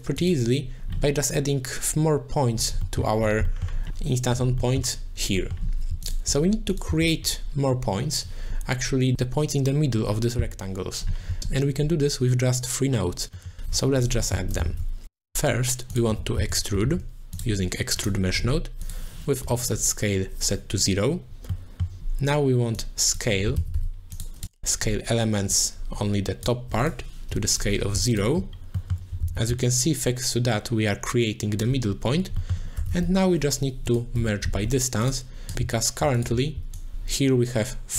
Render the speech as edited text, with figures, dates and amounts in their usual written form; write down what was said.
pretty easily by just adding more points to our instance on points here. So we need to create more points, actually the points in the middle of these rectangles, and we can do this with just 3 nodes. So let's just add them. First, we want to extrude using extrude mesh node with offset scale set to 0. Now we want scale elements only the top part to the scale of 0. As you can see, thanks to that we are creating the middle point, and now we just need to merge by distance, because currently here we have